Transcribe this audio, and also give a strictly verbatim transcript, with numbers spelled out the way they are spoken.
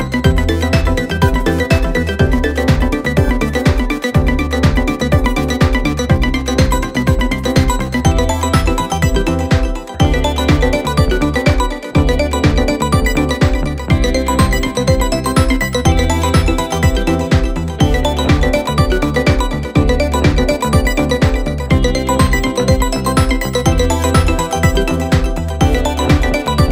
(no speech)